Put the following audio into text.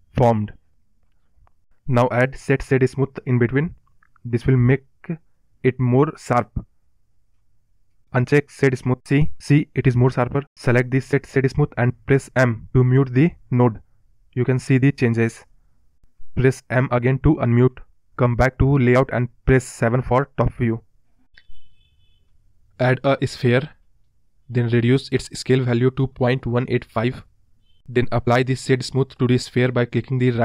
formed. Now add set smooth in between. This will make it more sharp. Uncheck set smooth. See it is more sharper. Select the set smooth and press M to mute the node. You can see the changes. Press M again to unmute. Come back to layout and press 7 for top view. Add a sphere. Then reduce its scale value to 0.185. Then apply the shade smooth to the sphere by clicking the right